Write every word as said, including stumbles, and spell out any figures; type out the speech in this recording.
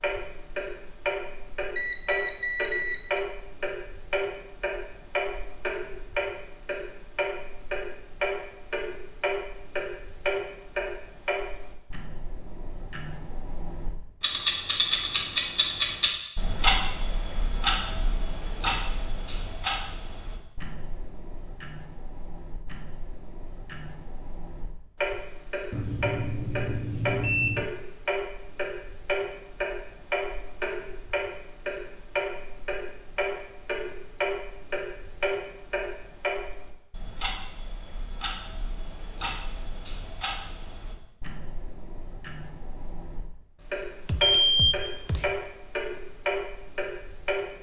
(no speech)